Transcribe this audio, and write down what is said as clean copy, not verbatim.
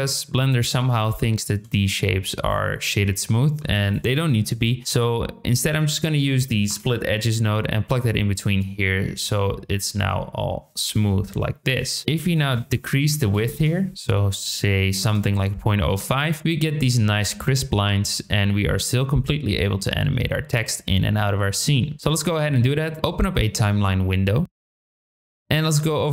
Blender somehow thinks that these shapes are shaded smooth and they don't need to be. So instead, I'm just going to use the split edges node and plug that in between here. So it's now all smooth like this. If you now decrease the width here, so say something like 0.05, we get these nice crisp lines and we are still completely able to animate our text in and out of our scene. So let's go ahead and do that. Open up a timeline window and let's go over